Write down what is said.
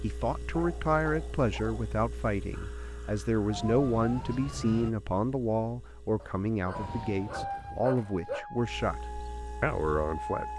He thought to retire at pleasure without fighting, as there was no one to be seen upon the wall or coming out of the gates, all of which were shut. Now we're on flat